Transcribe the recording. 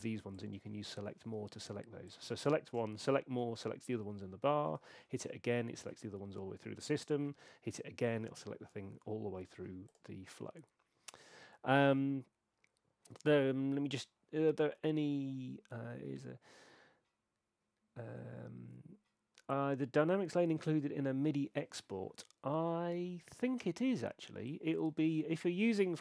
these ones, and you can use select more to select those. So select one, select more, selects the other ones in the bar, hit it again, it selects the other ones all the way through the system, hit it again, it'll select the thing all the way through the flow. Let me just, are there any, the dynamics lane included in a MIDI export? I think it is actually. It will be, if you're using